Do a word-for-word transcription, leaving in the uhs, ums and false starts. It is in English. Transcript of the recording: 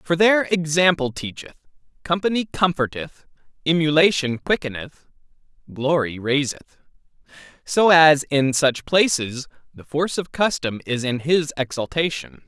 For there example teacheth, company comforteth, emulation quickeneth, glory raiseth. So as in such places the force of custom is in his exaltation,